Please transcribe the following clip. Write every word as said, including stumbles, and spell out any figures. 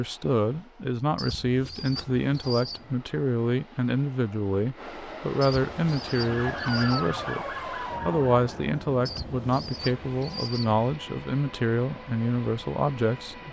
understood is not received into the intellect materially and individually, but rather immaterially and universally. Otherwise the intellect would not be capable of the knowledge of immaterial and universal objects,